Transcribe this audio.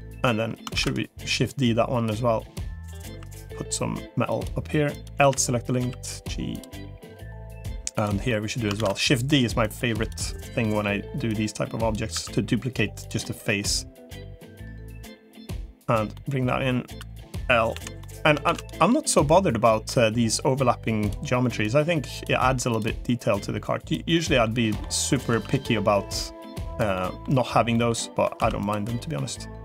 And then should we Shift D that one as well? Put some metal up here. Alt select the linked G. And here we should do as well. Shift D is my favorite thing when I do these type of objects, to duplicate just a face. And bring that in. L. And I'm not so bothered about these overlapping geometries. I think it adds a little bit detail to the card. Usually I'd be super picky about not having those, but I don't mind them, to be honest.